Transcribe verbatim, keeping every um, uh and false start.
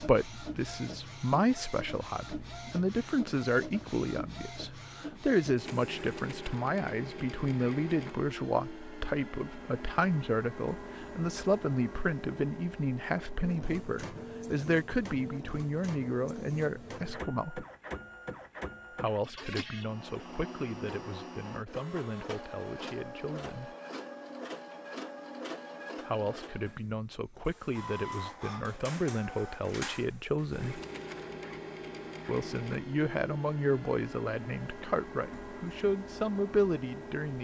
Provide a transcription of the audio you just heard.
But this is my special hobby, and the differences are equally obvious. There is as much difference to my eyes between the leaded bourgeois type of a Times article and the slovenly print of an evening halfpenny paper, as there could be between your Negro and your Eskimo. How else could it be known so quickly that it was the Northumberland Hotel which he had chosen? How else could it be known so quickly that it was the Northumberland Hotel which he had chosen? Wilson, that you had among your boys a lad named Cartwright, who showed some ability during the